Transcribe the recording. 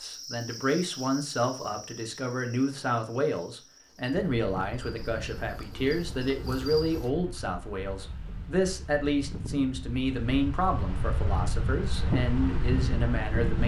facts than to brace oneself up to discover New South Wales and then realize with a gush of happy tears that it was really Old South Wales. This, at least, seems to me the main problem for philosophers, and is in a manner the main